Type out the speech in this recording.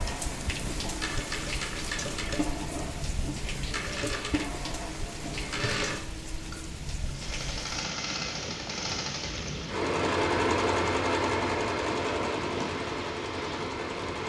(no speech)